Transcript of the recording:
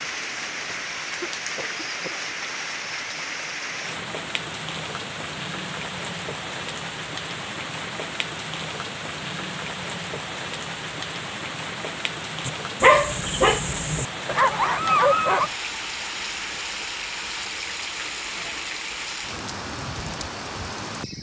(no speech)